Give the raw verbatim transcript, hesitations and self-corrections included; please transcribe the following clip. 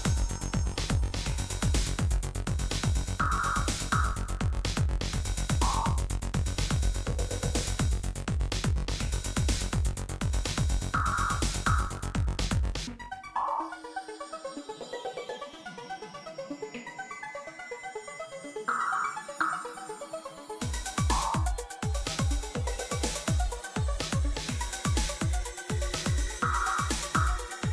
(no speech)